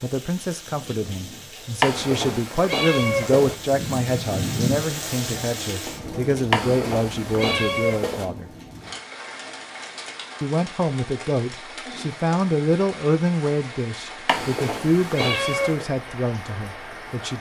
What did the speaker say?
But the princess comforted him, and said she should be quite willing to go with Jack my Hedgehog whenever he came to fetch her, because of the great love she bore to a dear old father. She went home with the goat. She found a little earthenware dish with the food that her sisters had thrown to her, which she